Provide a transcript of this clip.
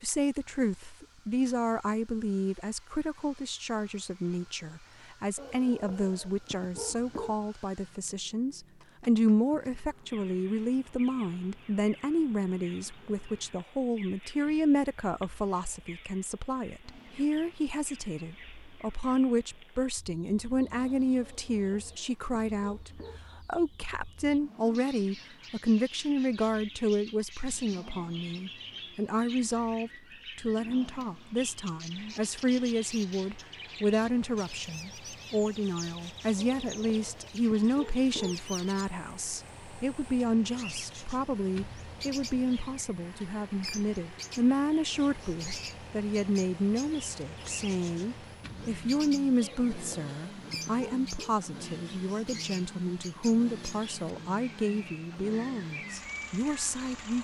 To say the truth, these are, I believe, as critical discharges of nature as any of those which are so called by the physicians, and do more effectually relieve the mind than any remedies with which the whole materia medica of philosophy can supply it. Here he hesitated, upon which, bursting into an agony of tears, she cried out, "Oh, Captain!" Already a conviction in regard to it was pressing upon me, and I resolved to let him talk this time as freely as he would, without interruption or denial. As yet, at least, he was no patient for a madhouse. It would be unjust, probably it would be impossible to have him committed. The man assured Booth that he had made no mistake, saying, "If your name is Booth, sir, I am positive you are the gentleman to whom the parcel I gave you belongs. Your sight we